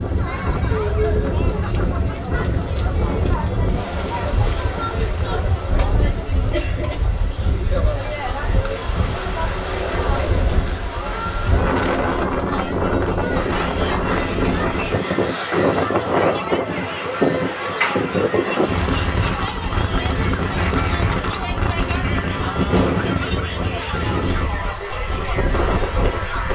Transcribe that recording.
(no speech)